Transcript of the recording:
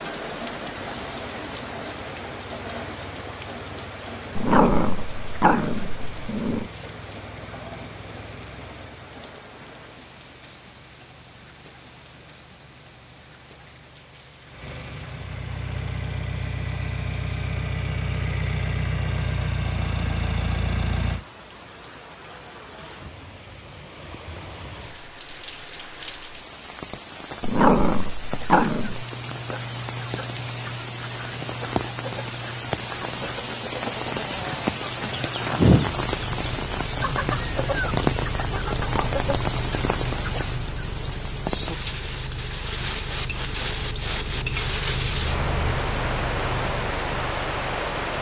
(no speech)